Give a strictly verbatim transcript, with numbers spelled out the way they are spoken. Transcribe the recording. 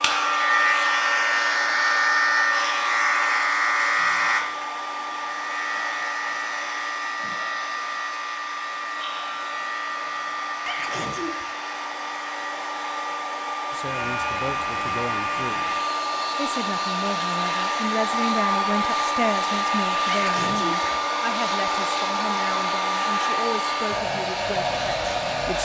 Sarah wants the boat for to go on the cruise. They said nothing more, however, and Leslie and Annie went upstairs once more to their own room. I had letters from her now and then, and she always spoke of you with great affection. It's